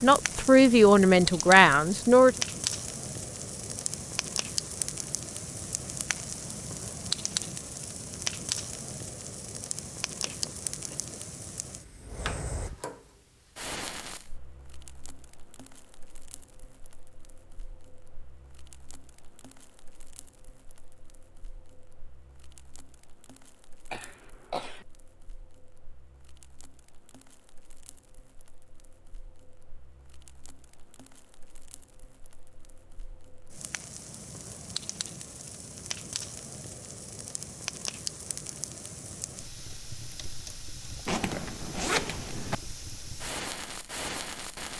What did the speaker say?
not through the ornamental grounds, nor...